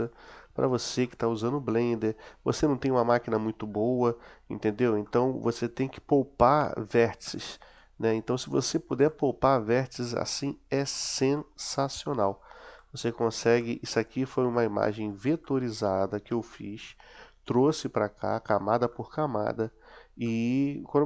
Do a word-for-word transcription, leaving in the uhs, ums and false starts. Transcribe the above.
para você que está usando o Blender, você não tem uma máquina muito boa, entendeu? Então você tem que poupar vértices, né? Então se você puder poupar vértices assim, é sensacional. Você consegue, isso aqui foi uma imagem vetorizada que eu fiz, trouxe para cá, camada por camada, e quando